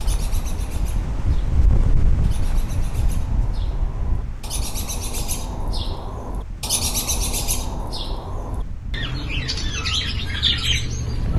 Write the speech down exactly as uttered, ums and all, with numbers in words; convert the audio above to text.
(no speech)